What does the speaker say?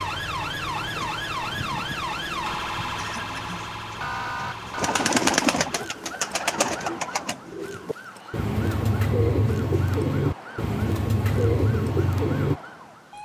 (no speech)